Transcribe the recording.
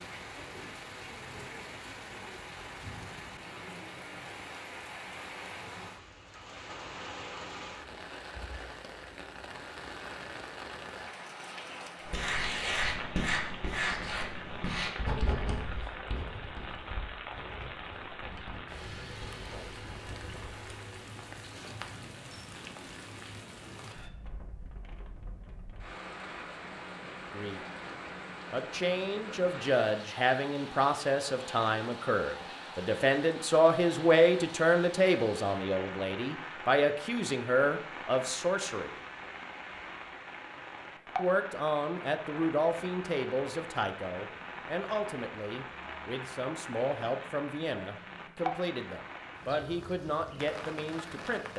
A change of judge having in process of time occurred. The defendant saw his way to turn the tables on the old lady by accusing her of sorcery. Worked on at the Rudolphine tables of Tycho, and ultimately, with some small help from Vienna, completed them. But he could not get the means to print them.